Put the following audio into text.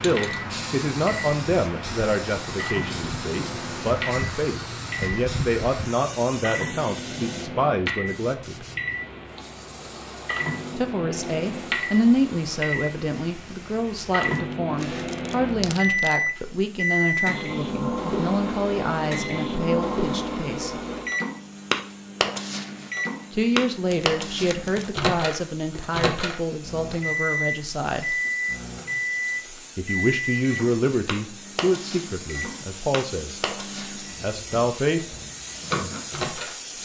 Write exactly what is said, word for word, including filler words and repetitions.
Still, it is not on them that our justification is based, but on faith, and yet they ought not on that account to be despised or neglected. Tiphoris A, and innately so, evidently, for the girl was slightly deformed, hardly a hunchback, but weak and unattractive looking, with melancholy eyes and a pale, pinched face. Two years later, she had heard the cries of an entire people exulting over a regicide. If you wish to use your liberty, do it secretly, as Paul says. Hast thou faith?